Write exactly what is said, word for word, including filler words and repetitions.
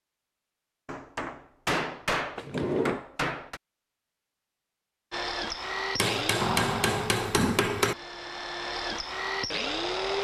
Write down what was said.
(no speech)